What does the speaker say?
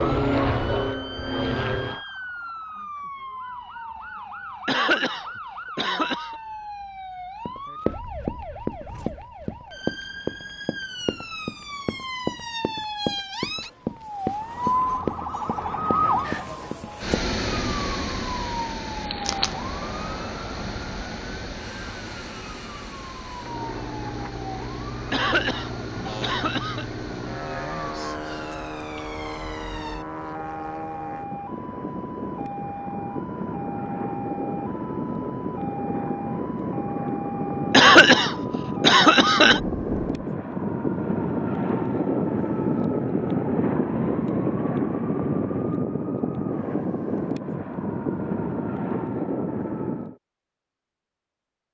(no speech)